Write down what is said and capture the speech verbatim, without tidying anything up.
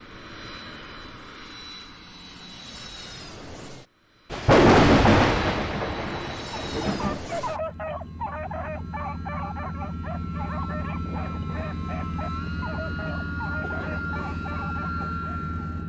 (no speech)